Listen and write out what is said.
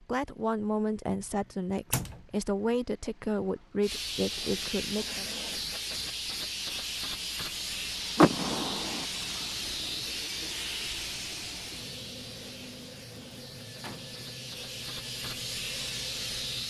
Glad one moment and sad the next is the way the ticker would read if it could make them.